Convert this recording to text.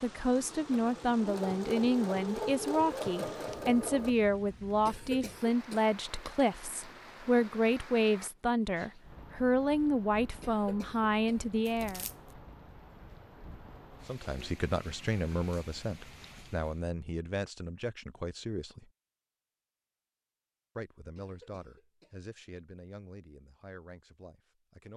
The coast of Northumberland in England is rocky and severe with lofty flint-ledged cliffs, where great waves thunder, hurling the white foam high into the air. Sometimes he could not restrain a murmur of assent. Now and then he advanced an objection quite seriously. Right with a miller's daughter, as if she had been a young lady in the higher ranks of life. I can